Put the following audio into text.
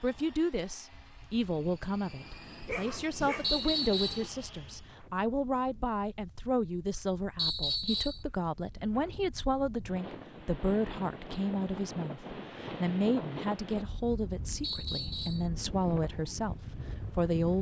For if you do this, evil will come of it. Place yourself at the window with your sisters. I will ride by and throw you the silver apple." He took the goblet, and when he had swallowed the drink the bird heart came out of his mouth. The maiden had to get hold of it secretly and then swallow it herself, for the old